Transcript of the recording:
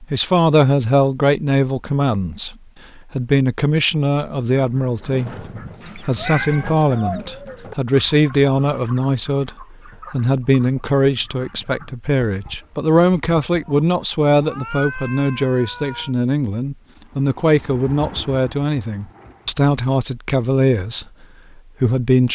His father had held great naval commands, had been a commissioner of the Admiralty, had sat in Parliament, had received the honour of knighthood, and had been encouraged to expect a peerage. But the Roman Catholic would not swear that the Pope had no jurisdiction in England, and the Quaker would not swear to anything. Stout-hearted cavaliers, who had been